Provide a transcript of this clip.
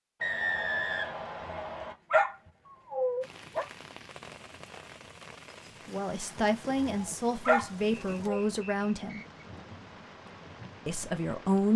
while a stifling and sulphurous vapor rose around him. Of your own